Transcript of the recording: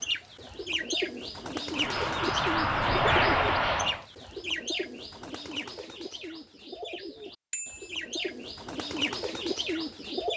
(no speech)